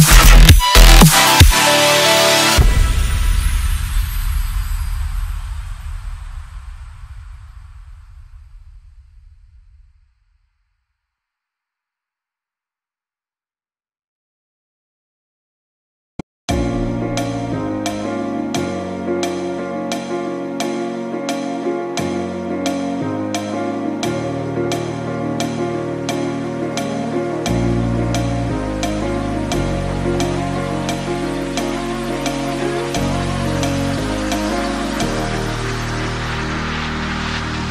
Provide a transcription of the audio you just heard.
(no speech)